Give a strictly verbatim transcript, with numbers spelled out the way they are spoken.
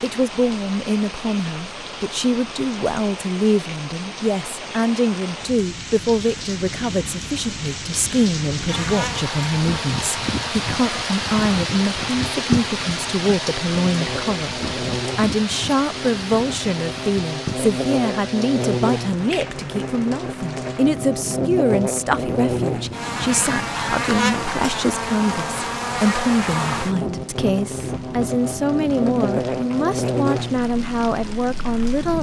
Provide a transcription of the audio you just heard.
It was borne in upon her that she would do well to leave London, yes, and England too, before Victor recovered sufficiently to scheme and put a watch upon her movements. He cocked an eye of nothing significance toward the purloined coral, and in sharp revulsion of feeling, Sophia had need to bite her lip to keep from laughing. In its obscure and stuffy refuge, she sat hugging her precious canvas and pondering her plight. Case, as in so many more, you must watch Madame How at work on little